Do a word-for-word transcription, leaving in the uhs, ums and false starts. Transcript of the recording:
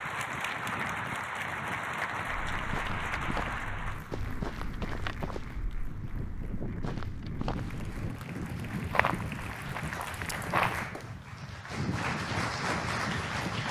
(no speech)